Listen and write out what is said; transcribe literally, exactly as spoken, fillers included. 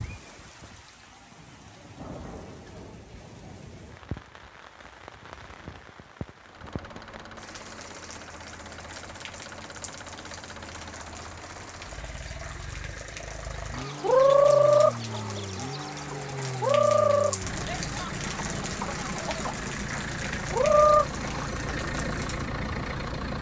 (no speech)